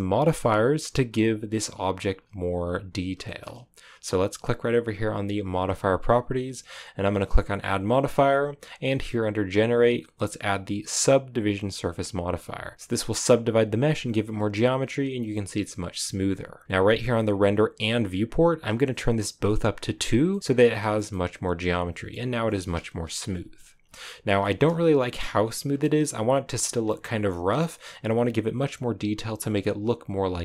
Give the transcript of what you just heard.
modifiers to give this object more detail. So let's click right over here on the modifier properties, and I'm going to click on add modifier, and here under generate, let's add the subdivision surface modifier. So this will subdivide the mesh and give it more geometry, and you can see it's much smoother. Now right here on the render and viewport, I'm going to turn this both up to 2 so that it has much more geometry, and now it is much more smooth. Now I don't really like how smooth it is. I want it to still look kind of rough, and I want to give it much more detail to make it look more like